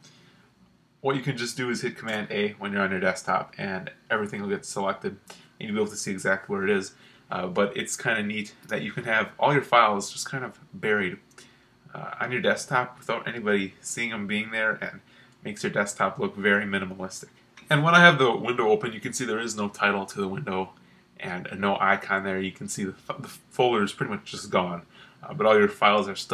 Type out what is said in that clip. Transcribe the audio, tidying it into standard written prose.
What you can just do is hit Command A when you're on your desktop, and everything will get selected, and you'll be able to see exactly where it is. But it's kind of neat that you can have all your files just kind of buried on your desktop without anybody seeing them being there, and makes your desktop look very minimalistic. And when I have the window open, you can see there is no title to the window and no icon there. You can see the folder is pretty much just gone, but all your files are still